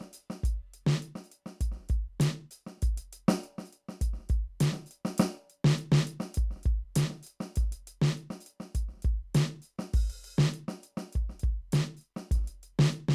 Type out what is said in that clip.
(no speech)